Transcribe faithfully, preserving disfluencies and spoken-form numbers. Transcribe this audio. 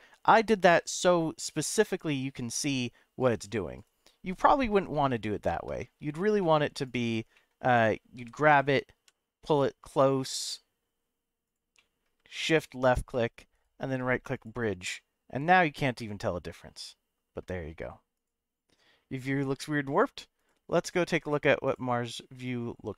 I did that so specifically you can see what it's doing. You probably wouldn't want to do it that way. You'd really want it to be, uh, you'd grab it, pull it close, shift left click, and then right click bridge. And now you can't even tell a difference. But there you go. Your view looks weird and warped. Let's go take a look at what Mars view looks